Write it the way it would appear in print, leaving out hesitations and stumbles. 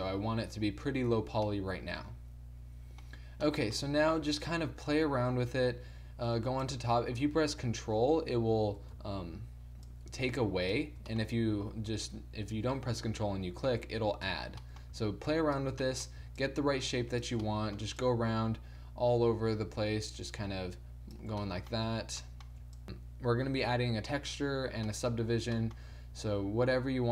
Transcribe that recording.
So I want it to be pretty low poly right now. Okay, so now just kind of play around with it. Go on to top. If you press Control, it will take away, and if you don't press Control and you click, it'll add. So play around with this, get the right shape that you want, just go around all over the place, just kind of going like that. We're going to be adding a texture and a subdivision, so whatever you want.